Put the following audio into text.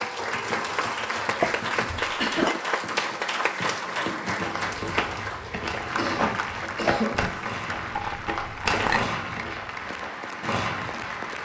(no speech)